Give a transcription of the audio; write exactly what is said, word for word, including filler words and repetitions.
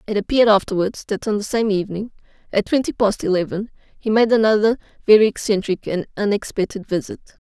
It appeared afterwards that on the same evening, at twenty past eleven, he made another very eccentric and unexpected visit.